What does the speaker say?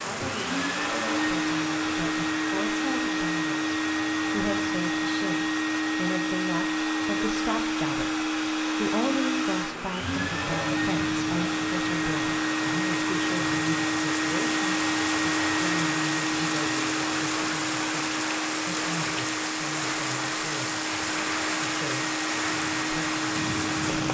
Outside Davos, he had sailed to sea, and had been left at the Stadtgabel, the only glass factory defense of Rosenborg. I'm not too sure if he needed ventilation, but he was